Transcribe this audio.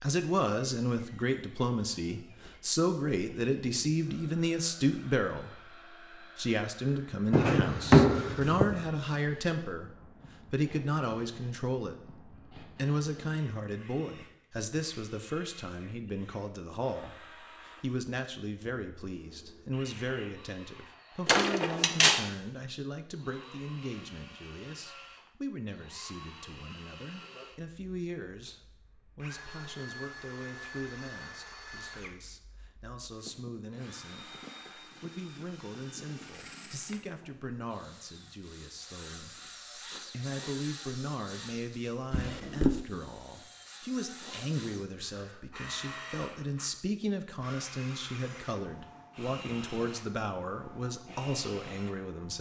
As it was, and with great diplomacy, so great that it deceived even the astute Beryl. She asked him to come into the house. Bernard had a higher temper, but he could not always control it, and was a kind-hearted boy. As this was the first time he'd been called to the hall, he was naturally very pleased, and was very attentive. "Before I am concerned, I should like to break the engagement, Julius. We were never suited to one another. In a few years, when his passions worked their way through the mask, his face, now so smooth and innocent, would be wrinkled and sinful." "To seek after Bernard," said Julius slowly. "And I believe Bernard may be alive after all." She was angry with herself because she felt that in speaking of Conniston she had colored. Walking towards the bower, was also angry with himself.